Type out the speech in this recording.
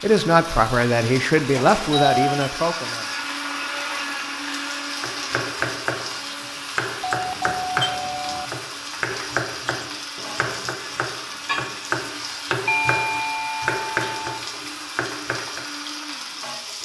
It is not proper that he should be left without even a token.